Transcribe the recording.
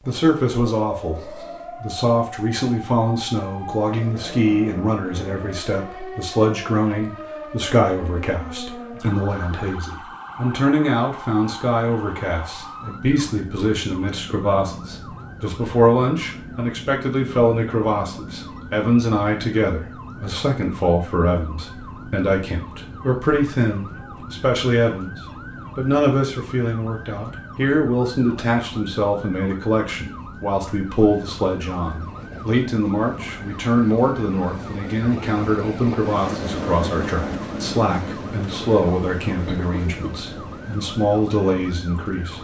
The surface was awful. The soft, recently fallen snow clogging the ski and runners at every step, the sludge groaning, the sky overcast, and the land hazy. On turning out, found sky overcast, a beastly position amidst crevasses. Just before lunch, unexpectedly fell into crevasses, Evans and I together, a second fall for Evans, and I camped. We're pretty thin, especially Evans, but none of us are feeling worked out. Here, Wilson detached himself and made a collection, whilst we pulled the sledge on. Late in the march, we turned more to the north and again encountered open crevasses across our track, slack and slow with our camping arrangements, and small delays increased.